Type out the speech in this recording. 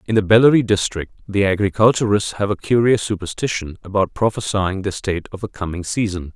In the Bellary district, the agriculturists have a curious superstition about prophesying the state of a coming season.